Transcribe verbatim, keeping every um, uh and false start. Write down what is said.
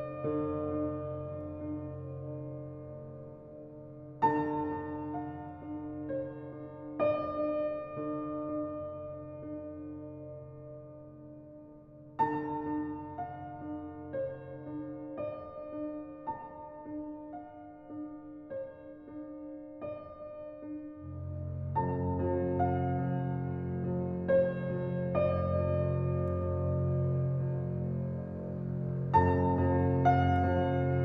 (no speech)